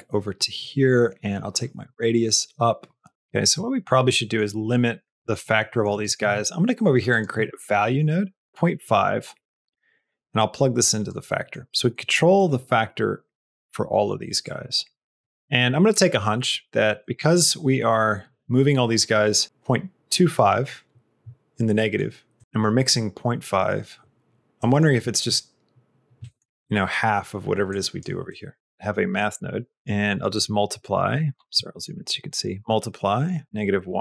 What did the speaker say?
back over to here and I'll take my radius up. Okay, so what we probably should do is limit the factor of all these guys. I'm going to come over here and create a value node, 0.5, and I'll plug this into the factor. So we control the factor for all of these guys. And I'm going to take a hunch that because we are moving all these guys 0.25 in the negative and we're mixing 0.5, I'm wondering if it's just, half of whatever it is we do over here. Have a math node and I'll just multiply. Sorry, I'll zoom in so you can see. Multiply -1